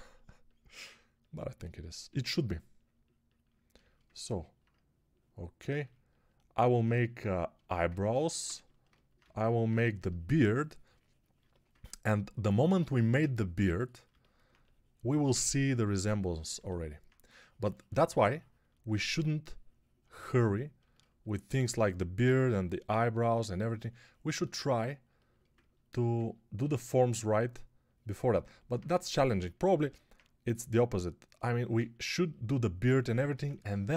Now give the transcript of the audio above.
But I think it is. It should be. So, okay. I will make eyebrows. I will make the beard. And the moment we made the beard, we will see the resemblance already. But that's why we shouldn't hurry with things like the beard and the eyebrows and everything. We should try to do the forms right before that. But that's challenging. Probably it's the opposite. I mean, we should do the beard and everything, and then